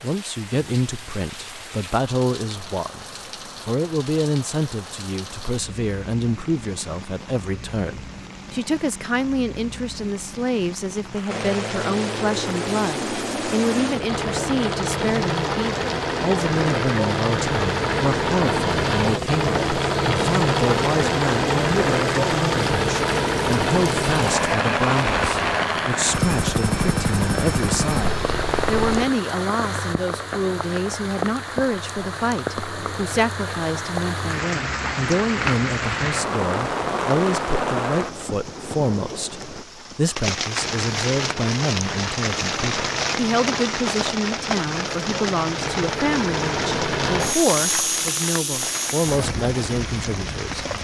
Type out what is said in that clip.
Once you get into print, the battle is won, for it will be an incentive to you to persevere and improve yourself at every turn. She took as kindly an interest in the slaves as if they had been of her own flesh and blood, and would even intercede to spare them the fever. All the men and women of our town were horrified when they came up and found their wise man in the middle of the alder bush, and held fast by the brambles, which scratched and pricked him on every side. There were many, alas, in those cruel days who had not courage for the fight, who sacrificed and went their way. Going in at the house door, always put the right foot foremost. This practice is observed by many intelligent people. He held a good position in the town, for he belonged to a family which, before, was noble. Foremost magazine contributors.